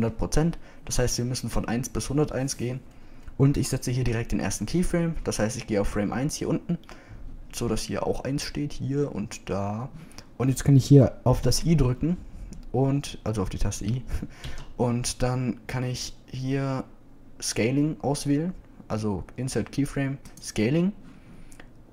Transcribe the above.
100%. Das heißt, wir müssen von 1 bis 101 gehen. Und ich setze hier direkt den ersten Keyframe. Das heißt, ich gehe auf Frame 1 hier unten, so dass hier auch 1 steht, hier und da. Und jetzt kann ich hier auf das I drücken, und also auf die Taste I. Und dann kann ich hier Scaling auswählen, also Insert Keyframe Scaling.